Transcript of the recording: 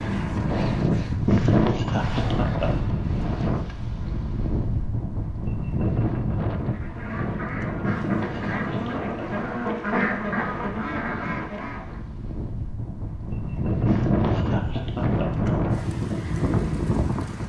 (no speech)